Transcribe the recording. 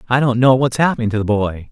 I don't know what's happening to the boy.